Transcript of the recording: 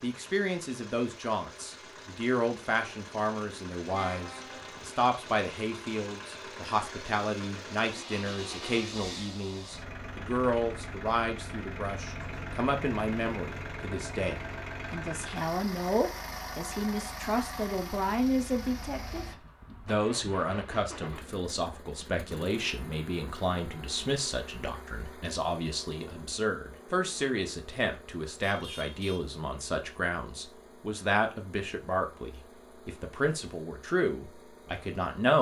The experiences of those jaunts, the dear old-fashioned farmers and their wives, the stops by the hayfields, the hospitality, nice dinners, occasional evenings, the girls, the rides through the brush, come up in my memory to this day. And does Helen know? Does he mistrust that O'Brien is a detective? Those who are unaccustomed to philosophical speculation may be inclined to dismiss such a doctrine as obviously absurd. The first serious attempt to establish idealism on such grounds was that of Bishop Berkeley. If the principle were true, I could not know